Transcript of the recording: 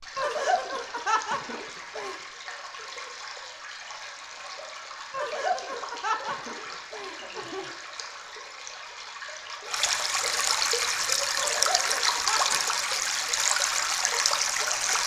(no speech)